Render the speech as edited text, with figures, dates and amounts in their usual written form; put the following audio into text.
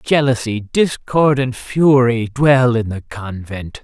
Jealousy, discord, and fury dwell in the convent.